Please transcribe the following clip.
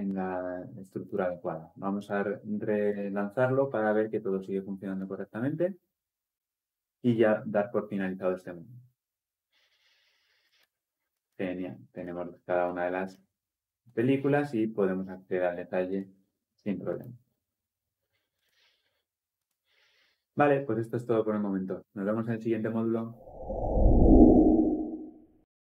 la estructura adecuada. Vamos a relanzarlo para ver que todo sigue funcionando correctamente y ya dar por finalizado este módulo. Genial. Tenemos cada una de las películas y podemos acceder al detalle sin problema. Vale, pues esto es todo por el momento. Nos vemos en el siguiente módulo.